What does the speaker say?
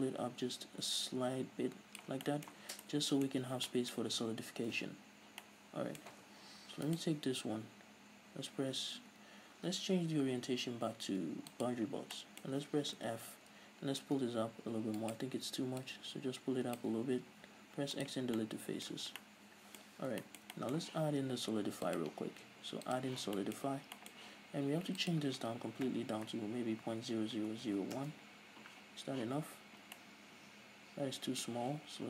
it up just a slight bit like that, just so we can have space for the solidification. Alright, so let me take this one. Let's change the orientation back to boundary box, and let's press F, and let's pull this up a little bit more. I think it's too much, so just pull it up a little bit. Press X and delete the faces. Alright, now let's add in the solidify real quick. So add in solidify, and we have to change this down completely down to maybe 0.0001. Is that enough? That is too small, so